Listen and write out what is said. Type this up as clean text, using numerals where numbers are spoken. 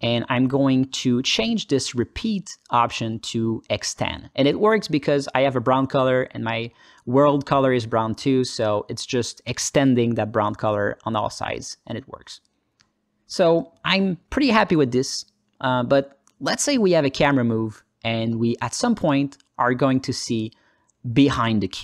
and I'm going to change this repeat option to extend. And it works because I have a brown color and my world color is brown too, so it's just extending that brown color on all sides, and it works. So I'm pretty happy with this, but let's say we have a camera move and we at some point are going to see behind the cube.